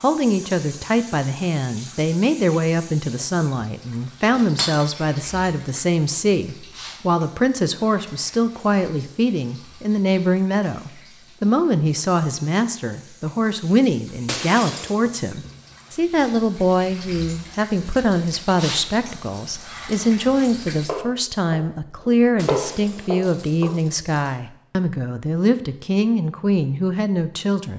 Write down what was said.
Holding each other tight by the hand, they made their way up into the sunlight and found themselves by the side of the same sea, while the prince's horse was still quietly feeding in the neighbouring meadow. The moment he saw his master, the horse whinnied and galloped towards him. "See that little boy who, having put on his father's spectacles, is enjoying for the first time a clear and distinct view of the evening sky. Long ago there lived a king and queen who had no children.